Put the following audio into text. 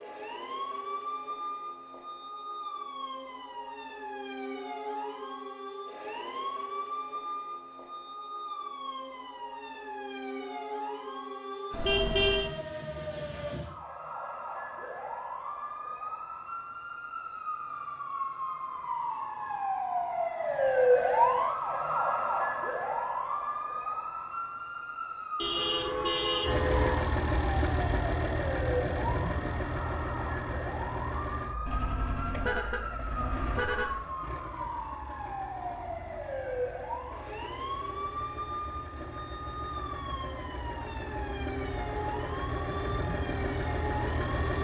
(no speech)